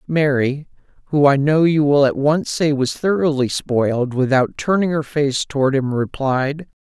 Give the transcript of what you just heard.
Mary, who I know you will at once say was thoroughly spoiled, without turning her face toward him, replied,